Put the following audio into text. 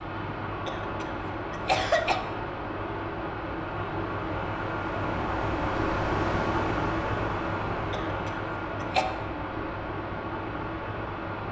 (no speech)